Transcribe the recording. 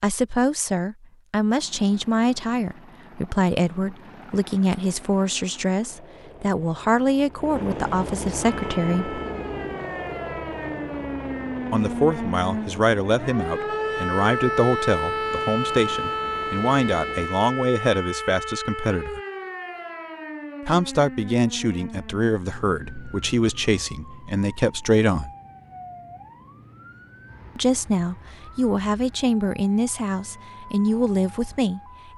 "I suppose, sir, I must change my attire," replied Edward, looking at his forester's dress. "That will hardly accord with the office of secretary." On the 4th mile his rider let him out and arrived at the hotel, the home station, in Wyandotte, a long way ahead of his fastest competitor. Comstock began shooting at the rear of the herd, which he was chasing, and they kept straight on. "Just now, you will have a chamber in this house, and you will live with me,